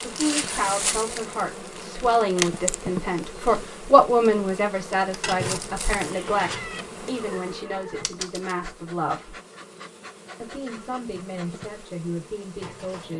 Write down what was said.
The crowd felt her heart swelling with discontent, for what woman was ever satisfied with apparent neglect, even when she knows it to be the mask of love? Of being some big men in stature who were being big soldiers,